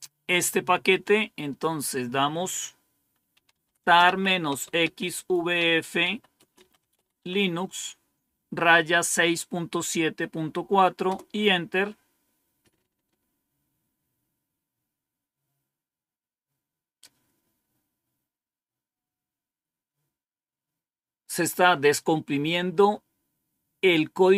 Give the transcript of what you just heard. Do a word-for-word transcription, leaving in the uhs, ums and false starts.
este paquete, entonces damos tar menos xvf linux raya seis punto siete punto cuatro y enter. Se está descomprimiendo el código